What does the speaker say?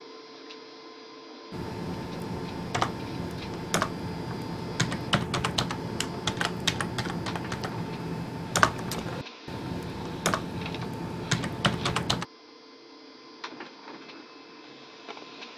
(no speech)